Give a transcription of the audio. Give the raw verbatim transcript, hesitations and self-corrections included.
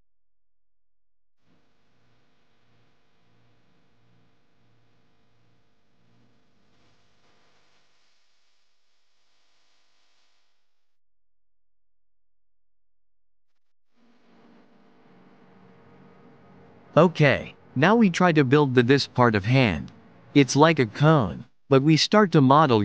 Okay, now we try to build the this part of hand. It's like a cone, but we start to model